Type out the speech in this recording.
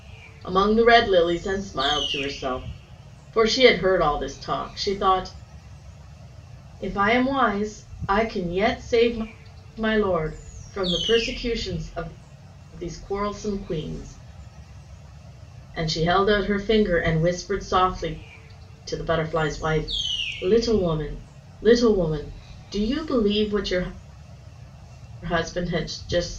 among the red lilies and smiled to herself, for she had heard all this talk. She thought, "If I am wise, I can yet save my lord from the persecutions of these quarrelsome queens." And she held out her finger and whispered softly to the butterfly's wife, little woman, do you believe what your husband has just